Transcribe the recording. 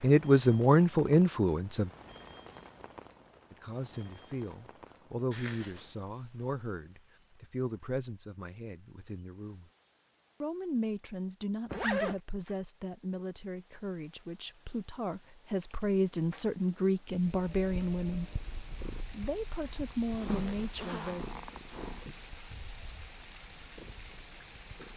And it was the mournful influence of that caused him to feel, although he neither saw nor heard, to feel the presence of my head within the room. Roman matrons do not seem to have possessed that military courage which Plutarch has praised in certain Greek and barbarian women. They partook more of the nature of their